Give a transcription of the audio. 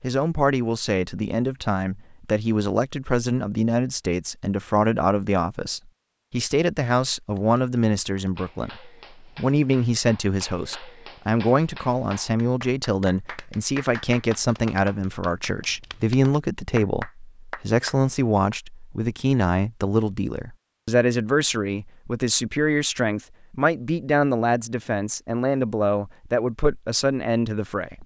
his own party will say to the end of time that he was elected President of the United States and defrauded out of the office. He stayed at the house of one of the ministers in Brooklyn. One evening he said to his host, "I am going to call on Samuel J. Tilden and see if I can't get something out of him for our church." Vivian looked at the table. His Excellency watched, with a keen eye, the little dealer. That his adversary, with his superior strength, might beat down the lad's defense and land a blow that would put a sudden end to the fray.